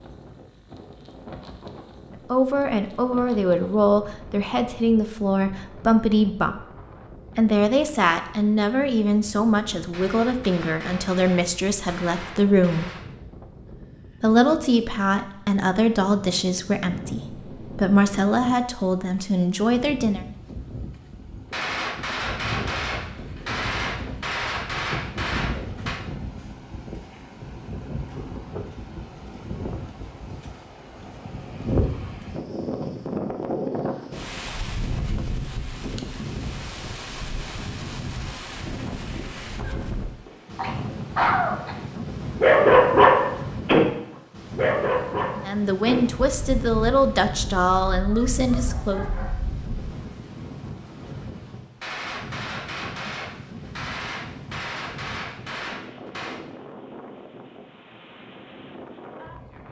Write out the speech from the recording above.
Over and over they would roll, their heads hitting the floor, bumpity-bump. And there they sat, and never even so much as wiggled a finger until their mistress had left the room. The little teapot and other doll dishes were empty, but Marcella had told them to enjoy their dinner. And the wind twisted the little Dutch doll and loosened his clothing.